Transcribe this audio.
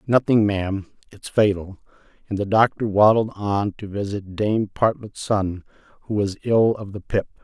"Nothing, ma'am. It's fatal." And the doctor waddled on to visit Dame Partlet's son, who was ill of the pip.